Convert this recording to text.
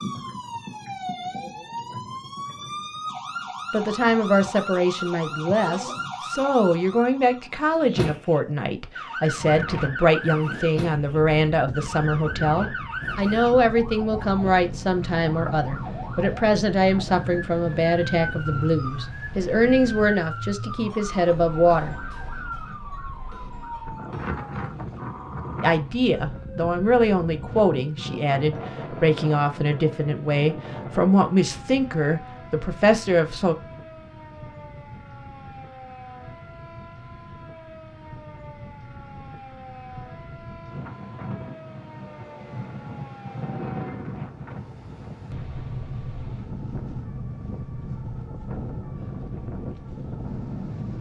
But the time of our separation might be less. So, you're going back to college in a fortnight, I said to the bright young thing on the veranda of the summer hotel. I know everything will come right sometime or other, but at present I am suffering from a bad attack of the blues. His earnings were enough just to keep his head above water. Idea, though I'm really only quoting, she added, breaking off in a diffident way, from what Miss Thinker, the professor of